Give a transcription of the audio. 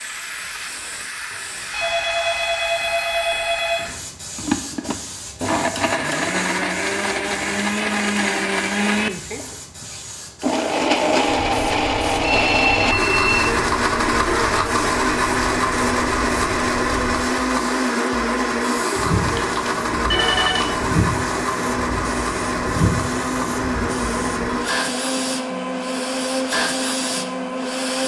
(no speech)